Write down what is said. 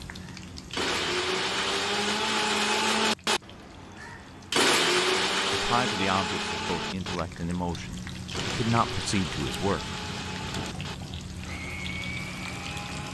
Deprived of the objects of both intellect and emotion, he could not proceed to his work.